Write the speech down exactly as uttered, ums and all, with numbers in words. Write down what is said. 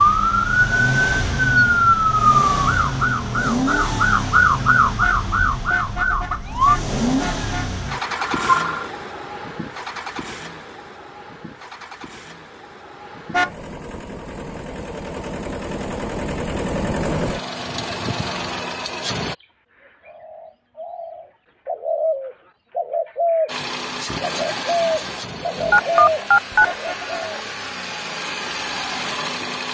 (no speech)